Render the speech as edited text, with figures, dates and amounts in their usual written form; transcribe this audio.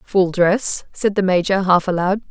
"Full dress," said the Major half aloud.